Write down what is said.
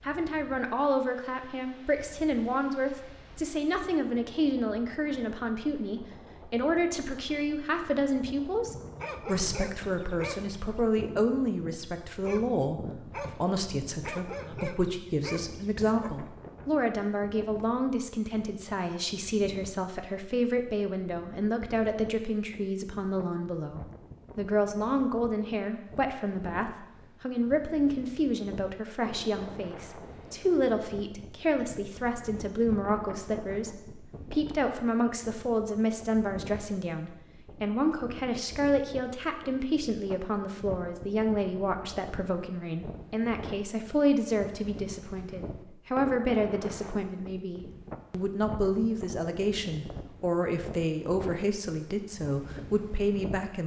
Haven't I run all over Clapham, Brixton, and Wandsworth, to say nothing of an occasional incursion upon Putney, in order to procure you 6 pupils? Respect for a person is properly only respect for the law, of honesty, etc., of which he gives us an example. Laura Dunbar gave a long, discontented sigh as she seated herself at her favourite bay window and looked out at the dripping trees upon the lawn below. The girl's long golden hair, wet from the bath, hung in rippling confusion about her fresh young face. 2 little feet, carelessly thrust into blue morocco slippers, peeped out from amongst the folds of Miss Dunbar's dressing-gown, and one coquettish scarlet heel tapped impatiently upon the floor as the young lady watched that provoking rain. In that case, I fully deserve to be disappointed, however bitter the disappointment may be. Would not believe this allegation, or if they over hastily did so, would pay me back in